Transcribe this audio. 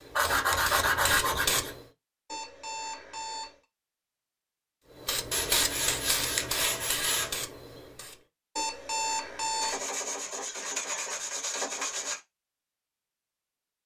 (no speech)